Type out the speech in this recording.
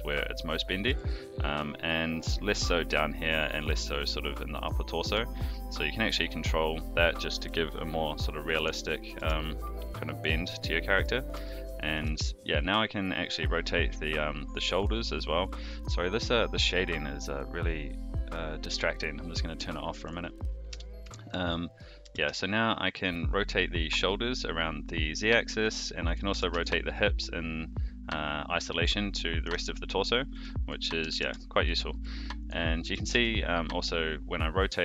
where it's most bendy, and less so down here, and less so sort of in the upper torso. So you can actually control that just to give a more sort of realistic kind of bend to your character. And yeah, now I can actually rotate the shoulders as well. Sorry, the shading is really distracting. I'm just going to turn it off for a minute. Yeah, so now I can rotate the shoulders around the Z-axis, and I can also rotate the hips in isolation to the rest of the torso, which is, yeah, quite useful. And you can see also when I rotate